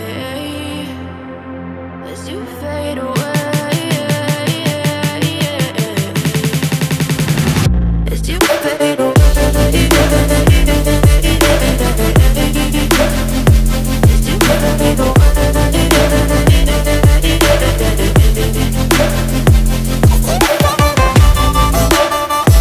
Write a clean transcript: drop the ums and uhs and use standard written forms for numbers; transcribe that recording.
As you fade away, as you fade away.